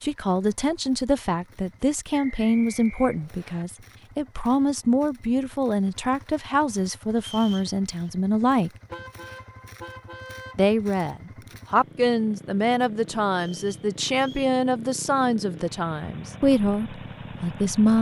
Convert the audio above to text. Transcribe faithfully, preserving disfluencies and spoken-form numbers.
She called attention to the fact that this campaign was important because it promised more beautiful and attractive houses for the farmers and townsmen alike. They read, "Hopkins, the man of the times, is the champion of the signs of the times." Sweetheart, like this mom.